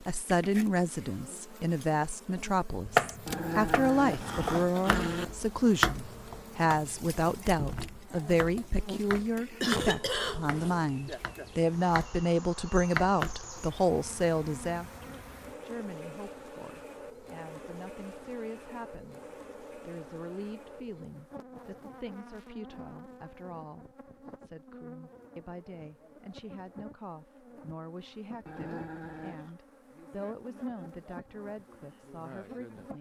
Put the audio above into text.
a sudden residence in a vast metropolis, after a life of rural seclusion, has, without doubt, a very peculiar effect upon the mind. They have not been able to bring about the wholesale disaster Germany hoped for, and when nothing serious happens, there is a relieved feeling that the things are futile after all, said Kuhn, day by day, and she had no cough, nor was she hectic, and, though it was known that Dr. Redcliffe saw her frequently,